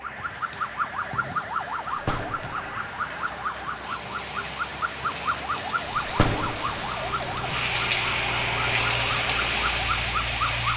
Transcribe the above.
(no speech)